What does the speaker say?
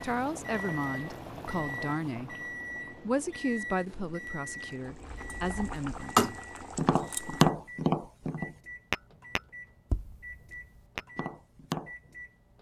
Charles Evrémonde, called Darnay, was accused by the public prosecutor as an emigrant.